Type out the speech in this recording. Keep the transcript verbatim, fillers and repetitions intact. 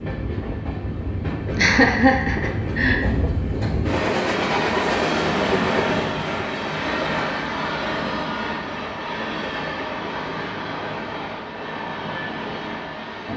(no speech)